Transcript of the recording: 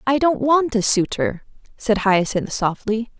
I don't want a suitor, said Hyacinth softly.